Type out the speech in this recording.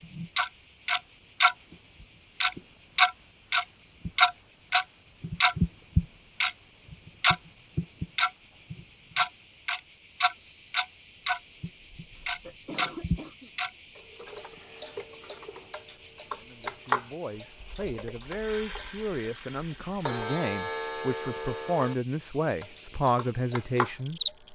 Boys played at a very curious and uncommon game, which was performed in this way. Pause of hesitation.